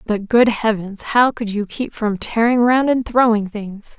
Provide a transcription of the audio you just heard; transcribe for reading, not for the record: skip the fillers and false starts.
But good heavens, how could you keep from tearing around and throwing things?